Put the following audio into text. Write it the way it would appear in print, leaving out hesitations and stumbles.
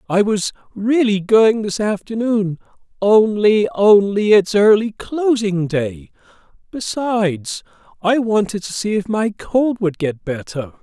I was really going this afternoon, only it's early closing day. Besides, I wanted to see if my cold would get better.